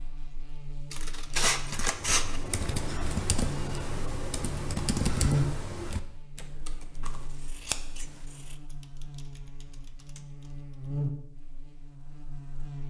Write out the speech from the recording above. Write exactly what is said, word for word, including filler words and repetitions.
(no speech)